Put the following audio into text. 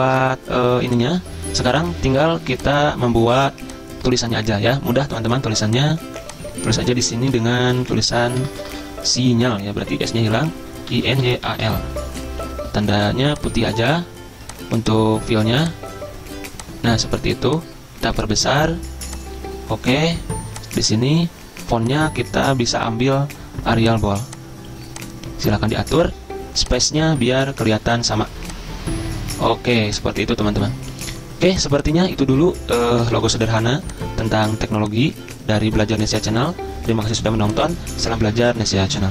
ininya. Sekarang tinggal kita membuat tulisannya aja ya. Mudah teman-teman tulisannya. Tulis aja di sini dengan tulisan sinyal ya, berarti S-nya hilang, INYAL. Tandanya putih aja untuk filenya. Nah, seperti itu. Kita perbesar. Oke. Di sini fontnya kita bisa ambil Arial Bold. Silahkan diatur space-nya biar kelihatan sama. Oke, seperti itu teman-teman. Oke, sepertinya itu dulu logo sederhana tentang teknologi dari Belajar Nesia Channel. Terima kasih sudah menonton. Salam Belajar Nesia Channel.